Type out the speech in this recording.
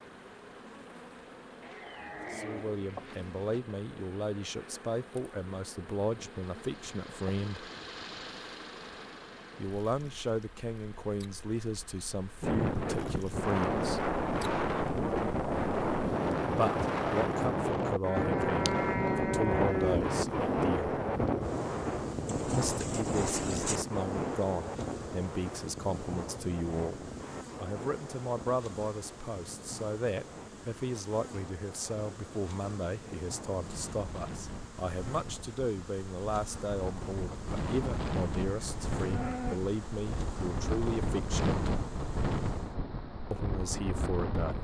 Sir William, and believe me, your ladyship's faithful and most obliged and affectionate friend. You will only show the King and Queen's letters to some few particular friends. But what comfort could I have had for 2 whole days, dear? Mr. Edwards is this moment gone, and begs his compliments to you all. I have written to my brother by this post, so that, if he is likely to have sailed before Monday, he has time to stop us. I have much to do, being the last day on board, but ever, my dearest friend, believe me, your truly affectionate. Is here for a day.